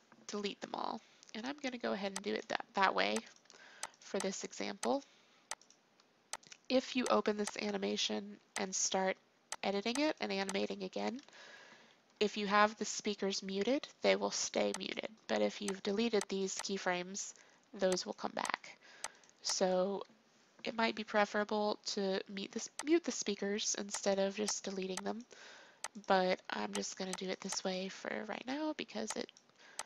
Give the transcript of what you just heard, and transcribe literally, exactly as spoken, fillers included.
delete them all. And I'm going to go ahead and do it that, that way for this example. If you open this animation and start editing it and animating again, if you have the speakers muted, they will stay muted. But if you've deleted these keyframes, those will come back. So it might be preferable to mute the, mute the speakers instead of just deleting them. But I'm just going to do it this way for right now because it